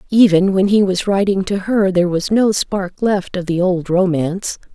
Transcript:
Even when he was writing to her, there was no spark left of the old romance.